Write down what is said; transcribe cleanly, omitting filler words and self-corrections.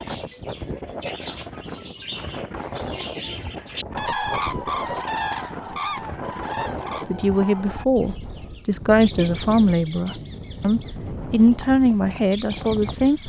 That you were here before, disguised as a farm laborer. In turning my head, I saw the same